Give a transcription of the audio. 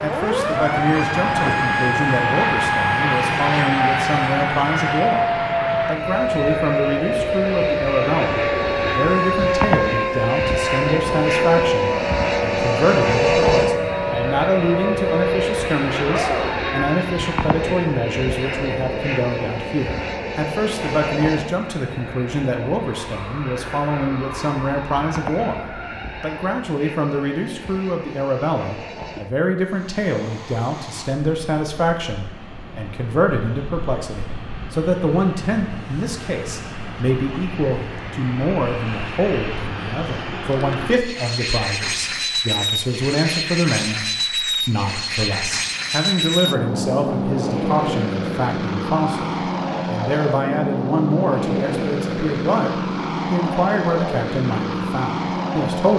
At first, the Buccaneers jumped to the conclusion that Wolverstone was following with some rail piles of oil, but gradually, from the reduced crew of the Arabella, a very different tale leaked out to Stendar's satisfaction and converted into prophecy. I am not alluding to unofficial skirmishes and unofficial predatory measures which we have condoned out here. At first, the Buccaneers jumped to the conclusion that Wolverstone was following with some rare prize of war, but gradually, from the reduced crew of the Arabella, a very different tale leaked out to stem their satisfaction and converted into perplexity, so that the 1/10 in this case may be equal to more than the whole in the other. For 1/5 of the prizes, the officers would answer for their men, not for less. Having delivered himself of his decoction of fact and falsehood, and thereby added one more to the expert's appeared blood, he inquired where the captain might be found. He was told